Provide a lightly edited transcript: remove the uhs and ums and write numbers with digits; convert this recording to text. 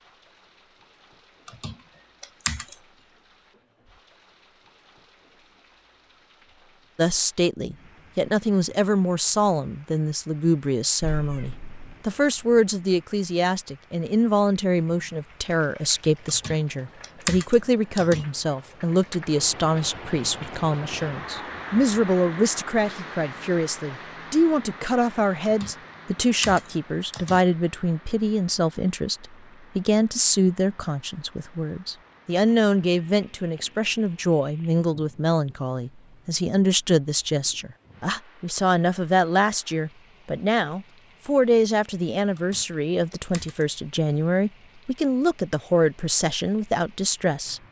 Thus stately, yet nothing was ever more solemn than this lugubrious ceremony. The first words of the ecclesiastic, an involuntary motion of terror escaped the stranger, but he quickly recovered himself, and looked at the astonished priest with calm assurance. "Miserable aristocrat!" he cried furiously. "Do you want to cut off our heads?" The two shopkeepers, divided between pity and self-interest, began to soothe their conscience with words. The unknown gave vent to an expression of joy mingled with melancholy, as he understood this gesture. "Ah, we saw enough of that last year. But now, 4 days after the anniversary of the 21st of January, we can look at the horrid procession without distress.